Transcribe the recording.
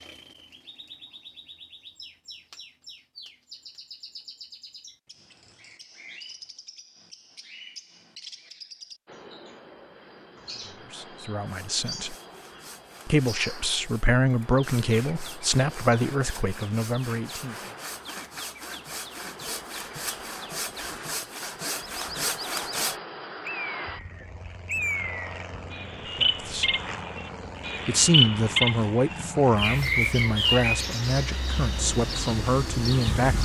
Throughout my descent. Cable ships, repairing a broken cable, snapped by the earthquake of November 18th. It seemed that from her white forearm, within my grasp, a magic current swept from her to me and back